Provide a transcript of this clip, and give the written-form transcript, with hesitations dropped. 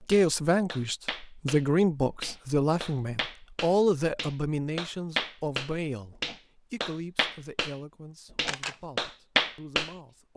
Chaos vanquished, the Green Box, the Laughing Man, all the abominations of Baal eclipse the eloquence of the pulpit through the mouth